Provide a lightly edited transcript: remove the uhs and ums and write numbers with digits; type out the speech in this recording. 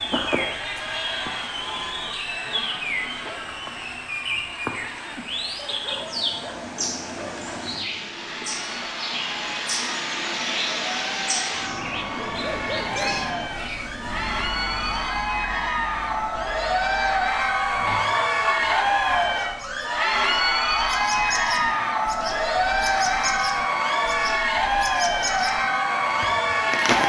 (no speech)